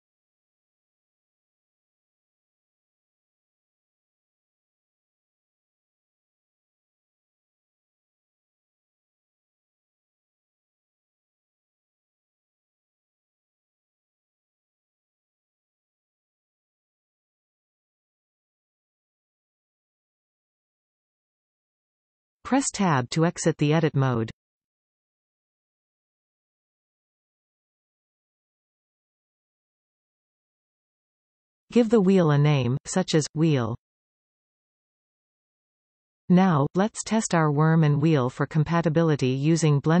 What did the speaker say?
Press Tab to exit the edit mode. Give the wheel a name, such as wheel. Now, let's test our worm and wheel for compatibility using Blender